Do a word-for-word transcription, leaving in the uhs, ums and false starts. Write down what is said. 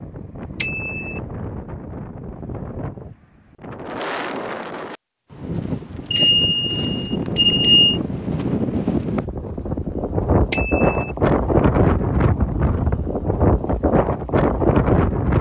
(no speech)